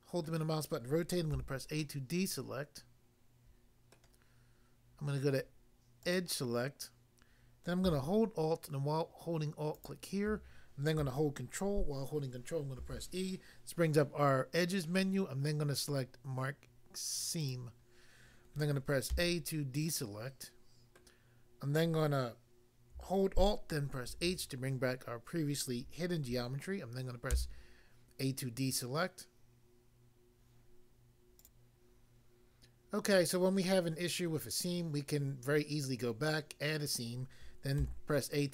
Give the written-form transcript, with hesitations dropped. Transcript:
hold them in the mouse button to rotate. I'm going to press A to deselect. I'm going to go to edge select. Then I'm going to hold Alt, and while holding Alt, click here. I'm then going to hold Control. While holding Control, I'm going to press E. This brings up our edges menu. I'm then going to select Mark Seam. I'm then going to press A to deselect. I'm then going to hold Alt, then press H to bring back our previously hidden geometry. I'm then going to press A to deselect. Okay, so when we have an issue with a seam, we can very easily go back, add a seam, then press A